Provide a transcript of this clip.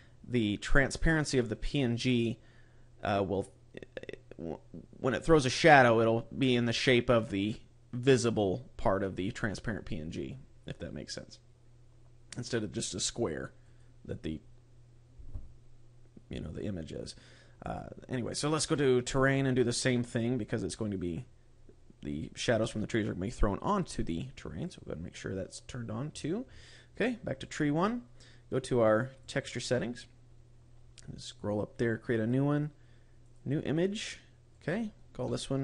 the transparency of the PNG will, when it throws a shadow, it'll be in the shape of the visible part of the transparent PNG, if that makes sense, instead of just a square that the image is. Anyway, so let's go to terrain and do the same thing, because it's going to be the shadows from the trees are going to be thrown onto the terrain. So we'll go ahead and make sure that's turned on too. Okay, back to tree 1. Go to our texture settings. Scroll up there, create a new one, new image. Okay, call this one